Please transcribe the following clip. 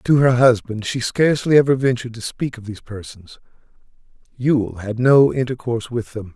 To her husband she scarcely ever ventured to speak of these persons. Yule had no intercourse with them,